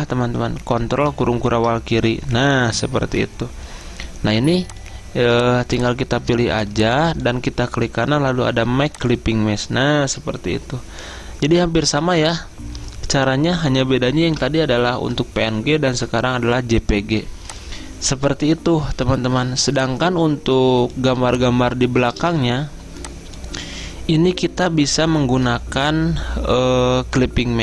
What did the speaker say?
teman-teman, kontrol kurung kurawal kiri. Nah, seperti itu. Nah, ini tinggal kita pilih aja dan kita klik kanan, lalu ada make clipping mesh. Nah, seperti itu. Jadi hampir sama ya caranya, hanya bedanya yang tadi adalah untuk PNG dan sekarang adalah JPG. Seperti itu teman-teman. Sedangkan untuk gambar-gambar di belakangnya, ini kita bisa menggunakan clipping mesh.